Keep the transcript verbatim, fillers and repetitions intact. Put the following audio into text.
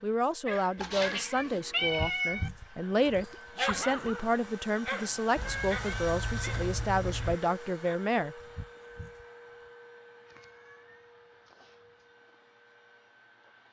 We were also allowed to go to Sunday school oftener, and later she sent me part of the term to the select school for girls recently established by Doctor Vermeer.